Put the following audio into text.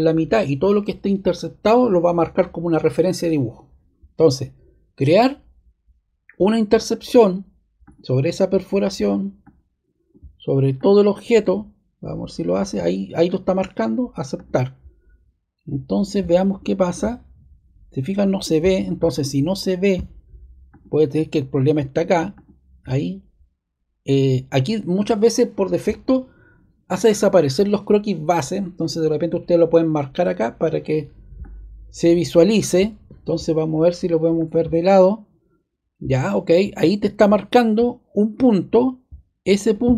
la mitad y todo lo que esté interceptado lo va a marcar como una referencia de dibujo. Entonces, crear una intercepción sobre esa perforación, sobre todo el objeto. Vamos a ver si lo hace. Ahí lo está marcando. Aceptar. Entonces veamos qué pasa. Si fijan, no se ve. Entonces, si no se ve, puede ser que el problema está acá. Ahí. Aquí muchas veces por defecto hace desaparecer los croquis base. Entonces de repente ustedes lo pueden marcar acá para que se visualice. Entonces vamos a ver si lo podemos ver de lado. Ya, ok. Ahí te está marcando un punto. Ese punto